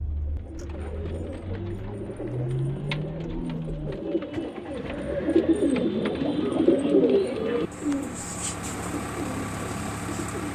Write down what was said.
(no speech)